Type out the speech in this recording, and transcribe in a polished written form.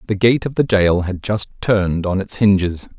The gate of the jail had just turned on its hinges.